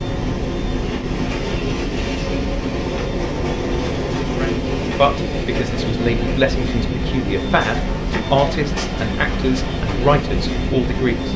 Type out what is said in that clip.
But because this was labelled Blessington's peculiar fad, artists and actors and writers all agreed.